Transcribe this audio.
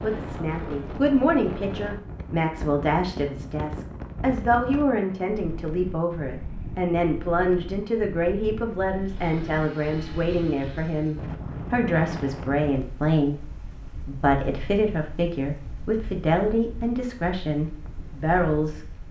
with a snappy "Good morning, pitcher." Maxwell dashed at his desk, as though he were intending to leap over it, and then plunged into the gray heap of letters and telegrams waiting there for him. Her dress was gray and plain, but it fitted her figure with fidelity and discretion. Beryls